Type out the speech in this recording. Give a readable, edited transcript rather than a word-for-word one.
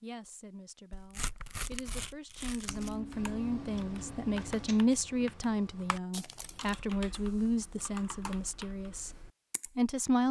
"Yes," said Mr. Bell. "It is the first changes among familiar things that make such a mystery of time to the young. Afterwards we lose the sense of the mysterious." And to smile